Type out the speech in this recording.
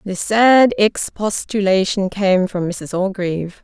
The sad expostulation came from Mrs. Orgreave.